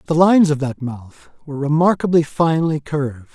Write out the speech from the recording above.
The lines of that mouth were remarkably finely curved,